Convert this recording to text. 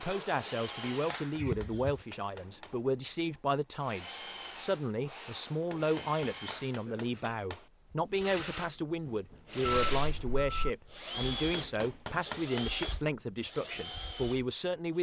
supposed ourselves to be well to leeward of the Whalefish Islands, but were deceived by the tides. Suddenly, a small low islet was seen on the lee bow. Not being able to pass to windward, we were obliged to wear ship, and in doing so, passed within the ship's length of destruction, for we were certainly